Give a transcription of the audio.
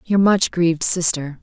Your much-grieved sister.